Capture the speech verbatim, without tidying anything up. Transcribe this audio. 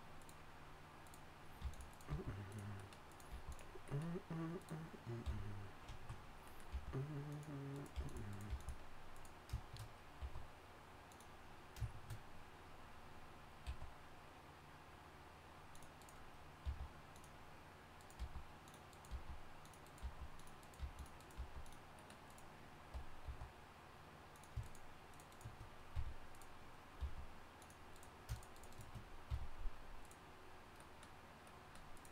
(no speech)